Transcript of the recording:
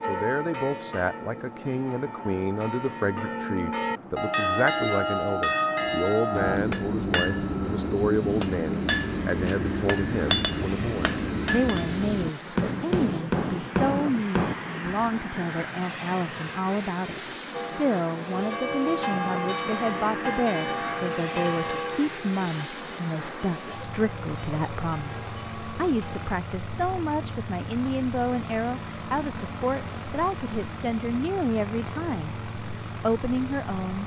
So there they both sat, like a king and a queen, under the fragrant tree that looked exactly like an elder. The old man told his wife the story of old Nanny, as it had been told of him when a boy. They were amazed that anyone could be so mean and longed to tell their Aunt Allison all about it. Still, one of the conditions on which they had bought the bear was that they were to keep mum, and they stuck strictly to that promise. I used to practice so much with my Indian bow and arrow out at the fort that I could hit center nearly every time. Opening her own,